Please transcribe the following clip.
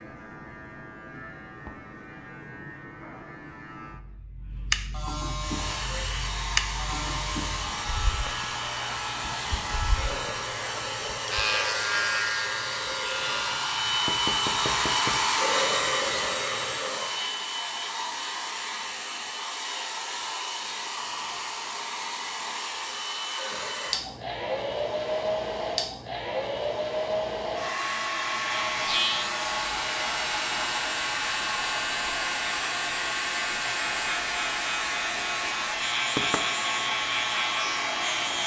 (no speech)